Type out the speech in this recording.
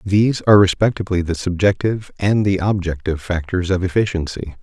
These are respectively the subjective and the objective factors of efficiency.